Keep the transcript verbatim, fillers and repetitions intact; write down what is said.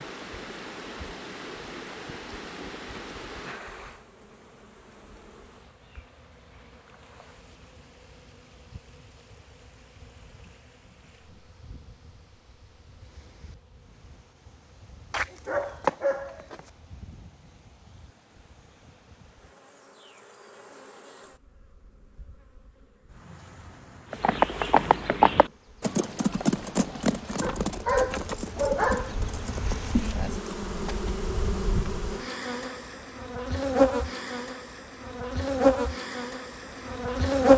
(no speech)